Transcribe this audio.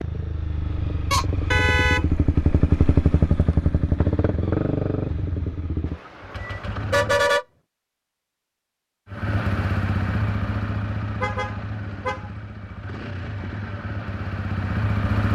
(no speech)